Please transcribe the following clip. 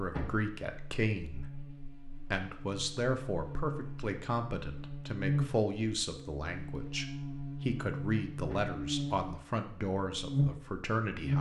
of Greek at Caen, and was therefore perfectly competent to make full use of the language. He could read the letters on the front doors of the fraternity house.